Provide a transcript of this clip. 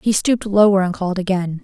He stooped lower and called again.